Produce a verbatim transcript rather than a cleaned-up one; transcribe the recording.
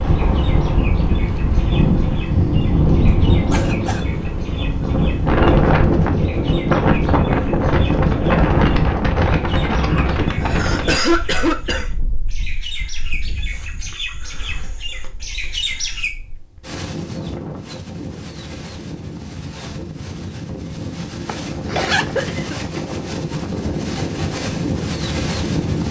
(no speech)